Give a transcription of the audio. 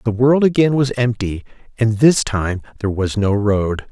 The world again was empty, and this time there was no road.